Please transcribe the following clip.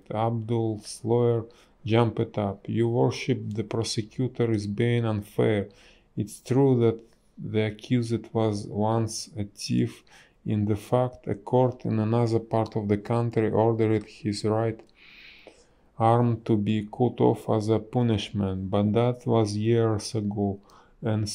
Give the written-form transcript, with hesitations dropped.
Abdul's lawyer jumped up. "You worship the prosecutor is being unfair. It's true that the accused was once a thief. In the fact, a court in another part of the country ordered his right arm to be cut off as a punishment, but that was years ago, and